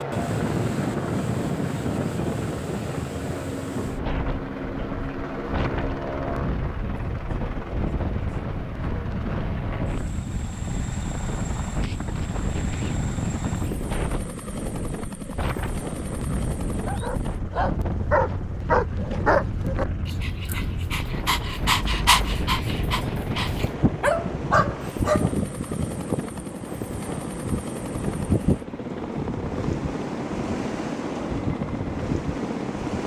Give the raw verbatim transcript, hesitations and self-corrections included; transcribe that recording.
(no speech)